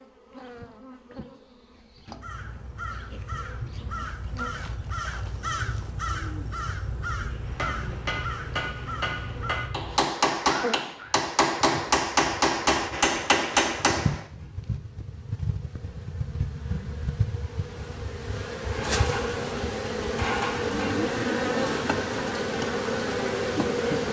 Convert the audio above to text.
(no speech)